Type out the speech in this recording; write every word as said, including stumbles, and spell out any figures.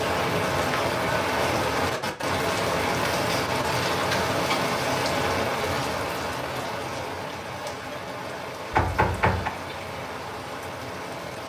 (no speech)